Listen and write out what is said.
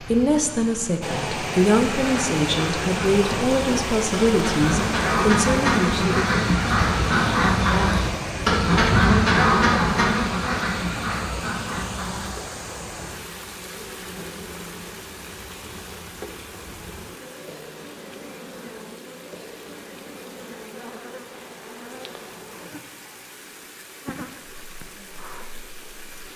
In less than a second, the young police agent had weighed all of his possibilities concerning which he would